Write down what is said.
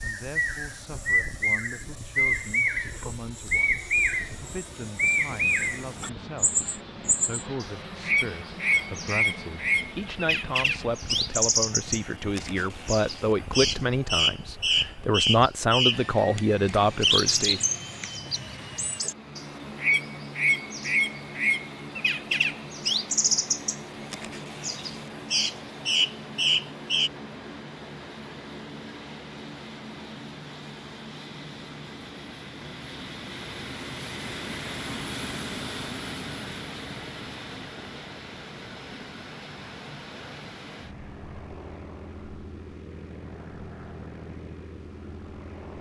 and therefore suffereth one little children to come unto one, to forbid them the time to love themselves. So causeth the spirit of gravity. Each night Tom slept with the telephone receiver to his ear, but though it clicked many times, there was not sound of the call he had adopted for his station.